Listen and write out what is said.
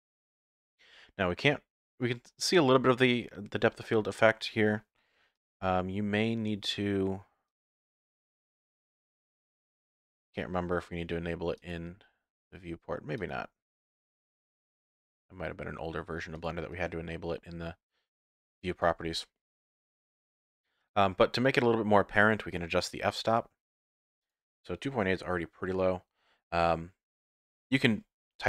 Now we can see a little bit of the depth of field effect here. You may need to, can't remember if we need to enable it in the viewport. Maybe not. It might have been an older version of Blender that we had to enable it in the view properties. But to make it a little bit more apparent, we can adjust the f-stop. So 2.8 is already pretty low. You can